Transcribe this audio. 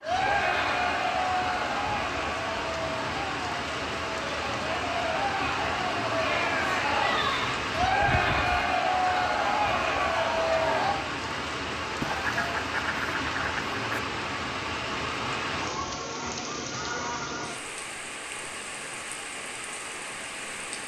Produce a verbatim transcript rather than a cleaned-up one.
(no speech)